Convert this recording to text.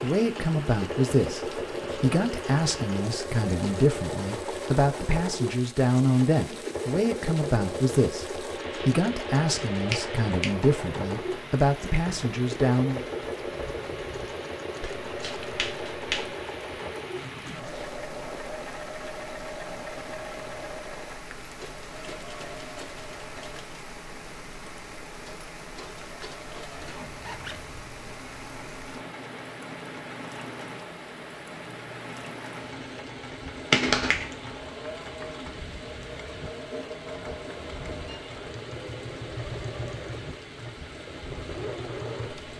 The way it come about was this. He got to asking us, kind of indifferently, about the passengers down on deck. The way it come about was this. He got to asking us, kind of indifferently, about the passengers down...